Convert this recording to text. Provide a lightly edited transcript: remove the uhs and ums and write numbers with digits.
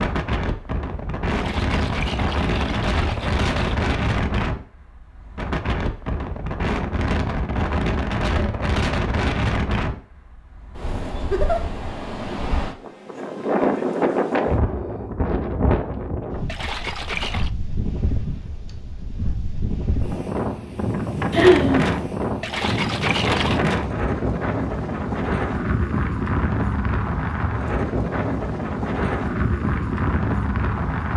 (no speech)